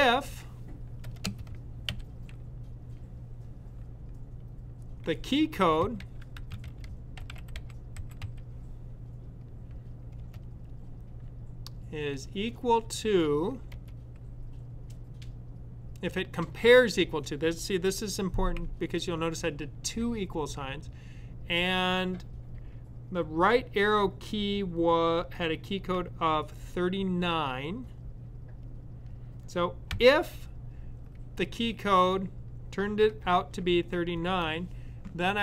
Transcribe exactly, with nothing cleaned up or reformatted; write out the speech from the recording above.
if the key code is equal to, if it compares equal to this, see this is important because you'll notice I did two equal signs, and the right arrow key was, had a key code of thirty-nine. So if the key code turned it out to be thirty-nine, then